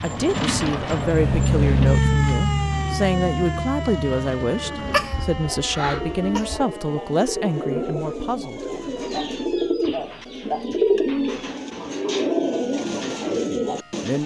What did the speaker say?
I did receive a very peculiar note from you, saying that you would gladly do as I wished, said Mrs. Shagg, beginning herself to look less angry and more puzzled.